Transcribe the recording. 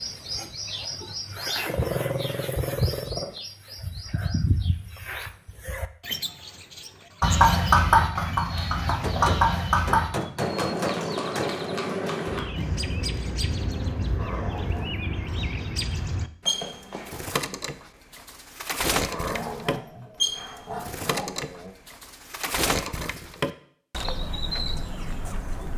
(no speech)